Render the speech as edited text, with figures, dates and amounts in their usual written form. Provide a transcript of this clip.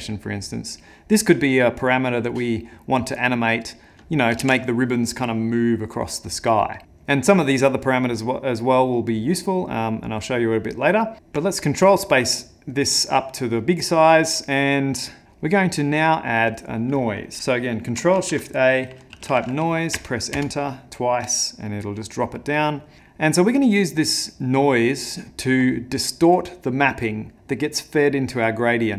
for instance. This could be a parameter that we want to animate, you know, to make the ribbons kind of move across the sky. And some of these other parameters as well will be useful, and I'll show you a bit later. But let's control space this up to the big size, and we're going to now add a noise. So again, Control-Shift-A, type noise, press enter twice, and it'll just drop it down. And so we're going to use this noise to distort the mapping that gets fed into our gradient.